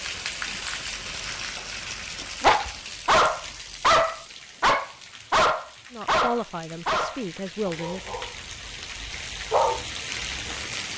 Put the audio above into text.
Not qualify them to speak as wilderness.